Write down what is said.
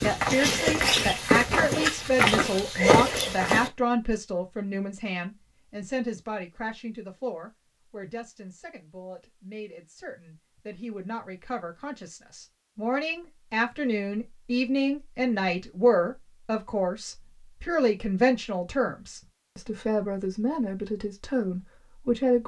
that fiercely but accurately sped missile knocked the half-drawn pistol from Newman's hand and sent his body crashing to the floor, where Destin's second bullet made it certain that he would not recover consciousness. Morning, afternoon, evening, and night were, of course, purely conventional terms. Mr. Fairbrother's manner, but at his tone, which had a